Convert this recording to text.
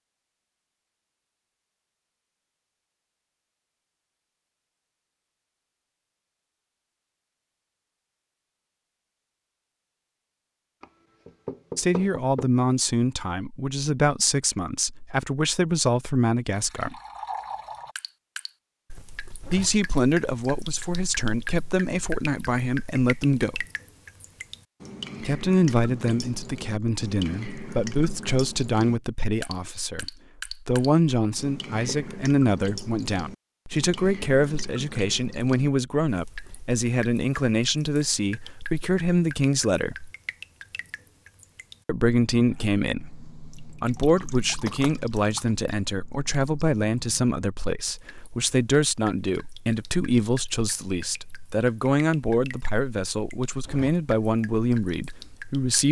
Stayed here all the monsoon time, which is about 6 months, after which they resolved for Madagascar. These he plundered of what was for his turn, kept them a fortnight by him, and let them go. Captain invited them into the cabin to dinner, but Booth chose to dine with the petty officer. Though one Johnson, Isaac, and another went down. She took great care of his education, and when he was grown up, as he had an inclination to the sea, procured him the king's letter. A brigantine came in, on board which the king obliged them to enter, or travel by land to some other place, which they durst not do, and of 2 evils chose the least, that of going on board the pirate vessel, which was commanded by one William Reed, who received